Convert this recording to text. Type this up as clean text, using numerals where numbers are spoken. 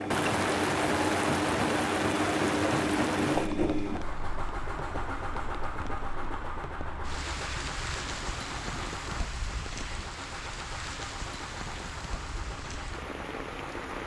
(no speech)